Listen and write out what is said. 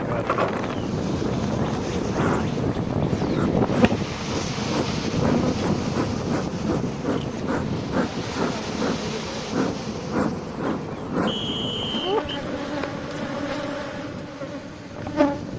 (no speech)